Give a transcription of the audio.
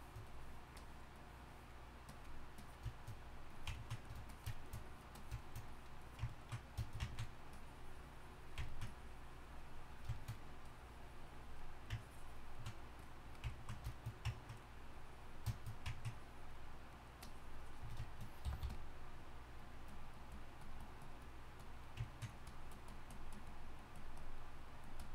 (no speech)